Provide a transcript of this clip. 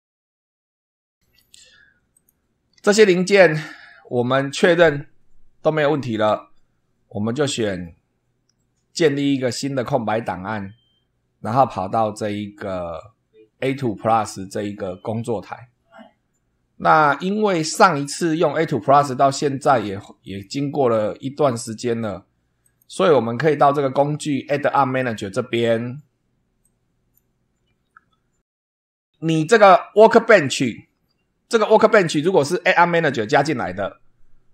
这些零件我们确认都没有问题了，我们就选建立一个新的空白档案，然后跑到这一个 A2 Plus 这一个工作台。那因为上一次用 A2 Plus 到现在也经过了一段时间了，所以我们可以到这个工具 Add On Manager 这边，你这个 Workbench 如果是 Add On Manager 加进来的，